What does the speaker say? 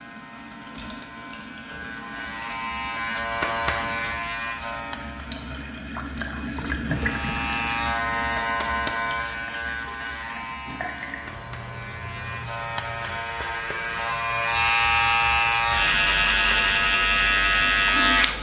(no speech)